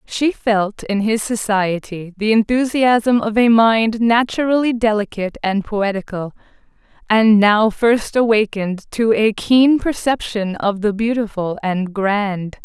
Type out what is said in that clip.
She felt in his society the enthusiasm of a mind naturally delicate and poetical, and now first awakened to a keen perception of the beautiful and grand.